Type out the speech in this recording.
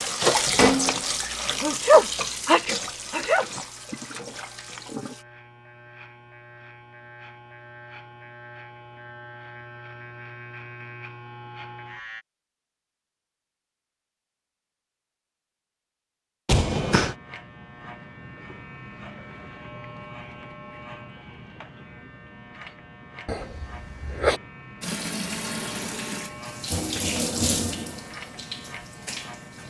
(no speech)